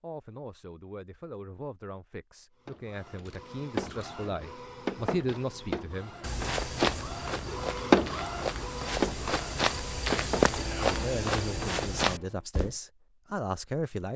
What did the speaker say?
Often also the worthy fellow revolved around Fix, looking at him with a keen, distrustful eye. But he did not speak to him. I really don't think Miss Sound it upstairs. I'll ask her if you like.